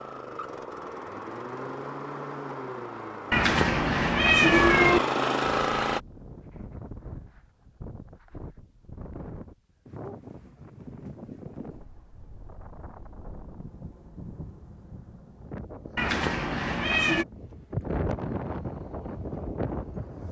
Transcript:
(no speech)